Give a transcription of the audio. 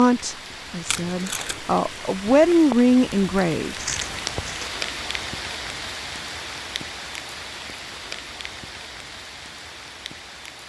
want, I said, a wedding ring engraved.